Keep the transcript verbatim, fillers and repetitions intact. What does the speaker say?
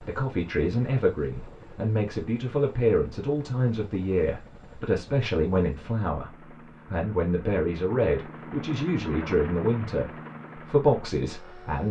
The coffee tree is an evergreen and makes a beautiful appearance at all times of the year, but especially when in flower, and when the berries are red, which is usually during the winter. For boxes and